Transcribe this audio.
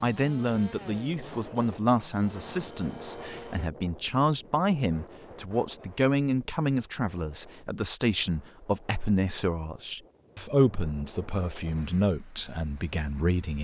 I then learned that the youth was one of Larsan's assistants and had been charged by him to watch the going and coming of travellers at the station of Epinay-sur-Orge. Opened the perfumed note and began reading